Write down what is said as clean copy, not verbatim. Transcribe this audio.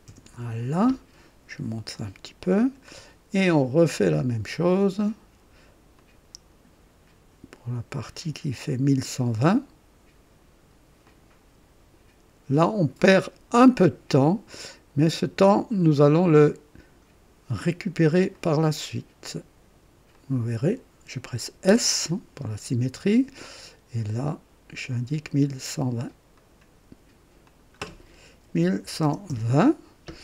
Voilà, je monte ça un petit peu. Et on refait la même chose pour la partie qui fait 1120. Là, on perd un peu de temps, mais ce temps, nous allons le récupérer par la suite. Vous verrez, je presse S pour la symétrie, et là, j'indique 1120. 1120.